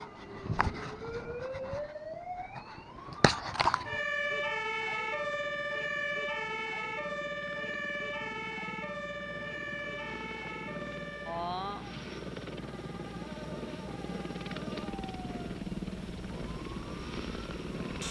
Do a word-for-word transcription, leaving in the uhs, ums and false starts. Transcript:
(no speech)